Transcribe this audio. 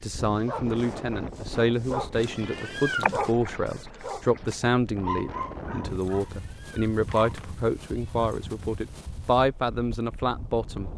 A sign from the lieutenant, a sailor who was stationed at the foot of the foreshrouds, dropped the sounding lead into the water, and in reply to approaching inquiries reported 5 fathoms and a flat bottom.